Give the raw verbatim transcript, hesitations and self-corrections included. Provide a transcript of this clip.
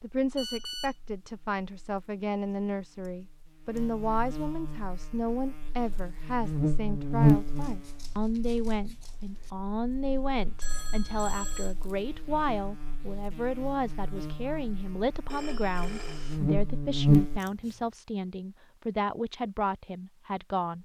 The princess expected to find herself again in the nursery, but in the wise woman's house no one ever has the same trial twice. On they went, and on they went, until after a great while, whatever it was that was carrying him lit upon the ground, and there the fisherman found himself standing, for that which had brought him had gone.